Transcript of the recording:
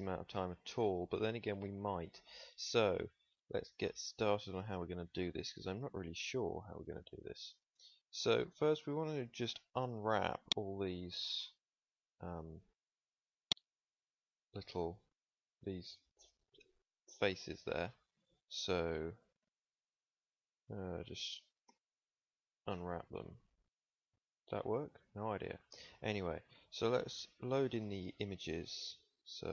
amount of time at all, but then again we might. So let's get started on how we're going to do this, because I'm not really sure how we're going to do this. So first we want to just unwrap all these these faces there. So just unwrap them. That work? No idea. Anyway, so let's load in the images. So